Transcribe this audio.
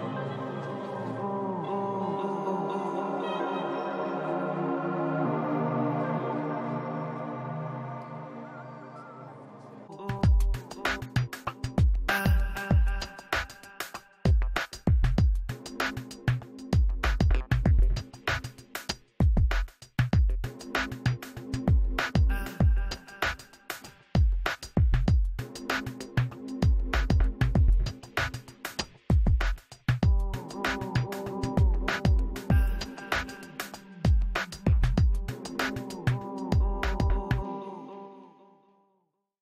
(no speech)